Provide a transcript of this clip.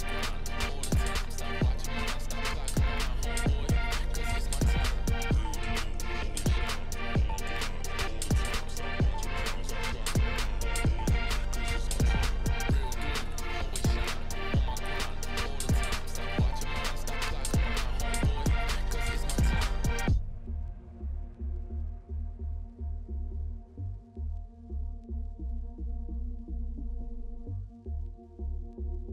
(no speech)